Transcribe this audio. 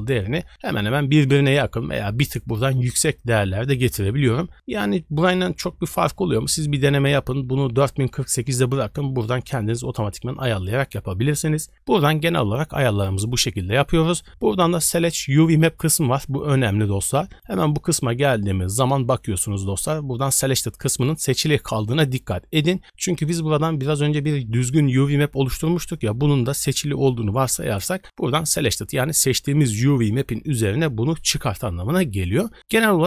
değerini hemen hemen birbirine yakın veya bir tık buradan yüksek değerlerde getirebiliyorum. Yani burayla çok bir fark oluyor mu? Siz bir deneme yapın. Bunu 4048'de bırakın. Buradan kendiniz otomatikman ayarlayarak yapabilirsiniz. Buradan genel olarak ayarlarımızı bu şekilde yapıyoruz. Buradan da Select UV Map kısmı var. Bu önemli dostlar. Hemen bu kısma geldiğimiz zaman bakıyorsunuz dostlar. Buradan Selected kısmının seçili kaldığına dikkat edin. Çünkü biz buradan biraz önce bir düzgün UV Map oluşturmuştuk ya. Bunun da seçili olduğunu varsayarsak buradan Selected yani seçtiğimiz UV Map'in üzerine bunu çıkart anlamına geliyor. Genel olarak